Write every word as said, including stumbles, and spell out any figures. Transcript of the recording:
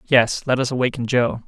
Yes, let us awaken Joe.